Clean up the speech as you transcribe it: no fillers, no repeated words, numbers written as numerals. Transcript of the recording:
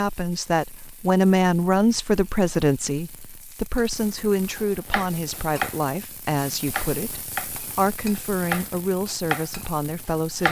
happens that when a man runs for the presidency, the persons who intrude upon his private life, as you put it, are conferring a real service upon their fellow citizens.